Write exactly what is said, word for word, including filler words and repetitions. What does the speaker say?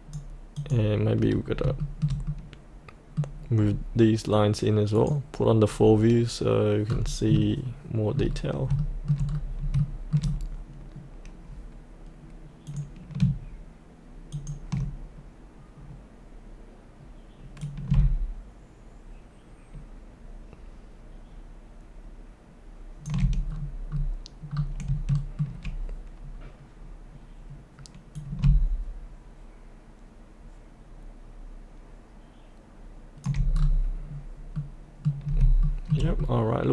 And maybe we gotta move these lines in as well. Put on the full view so you can see more detail. Yep, alright.